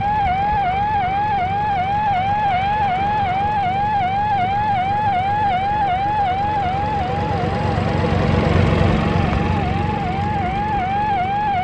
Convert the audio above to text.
(no speech)